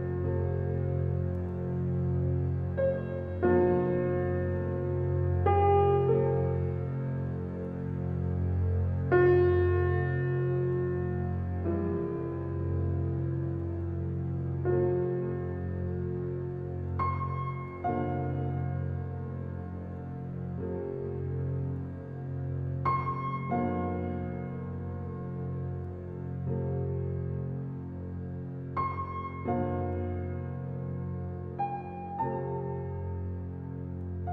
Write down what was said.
(no speech)